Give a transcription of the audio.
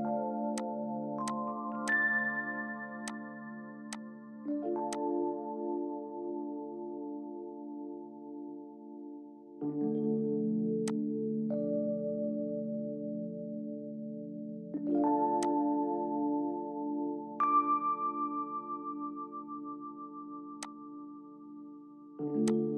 (no speech)